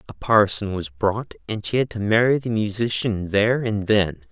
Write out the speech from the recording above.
A parson was brought, and she had to marry the musician there and then.